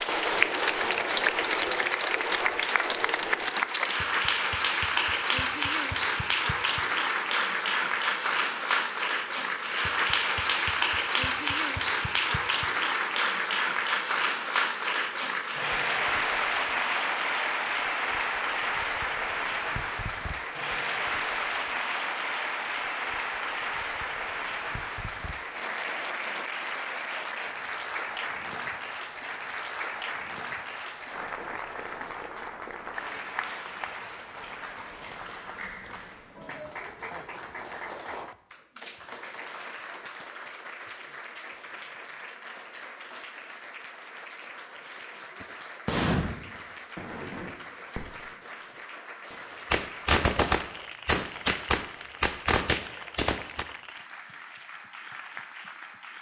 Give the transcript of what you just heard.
(no speech)